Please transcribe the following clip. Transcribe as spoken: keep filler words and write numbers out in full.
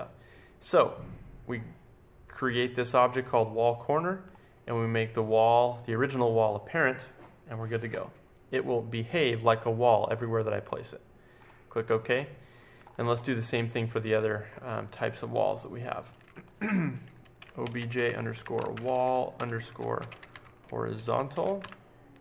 So we create this object called wall corner, and we make the wall, the original wall, apparent, and we're good to go. It will behave like a wall everywhere that I place it. Click OK, and let's do the same thing for the other um, types of walls that we have. obj underscore wall underscore horizontal.